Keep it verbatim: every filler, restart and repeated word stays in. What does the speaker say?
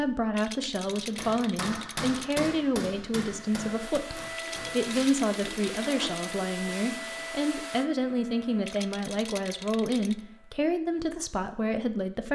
I brought out the shell which had fallen in, and carried it away to a distance of a foot. It then saw the three other shells lying near, and, evidently thinking that they might likewise roll in, carried them to the spot where it had laid the first.